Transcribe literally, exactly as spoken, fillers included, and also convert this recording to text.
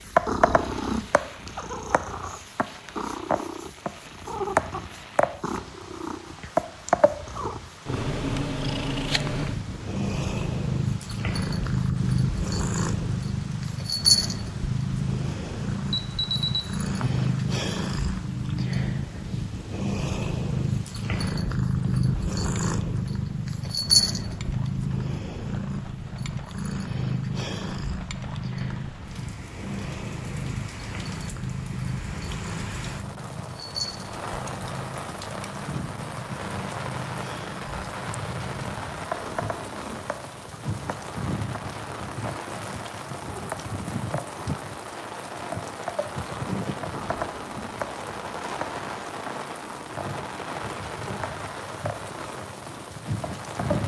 (no speech)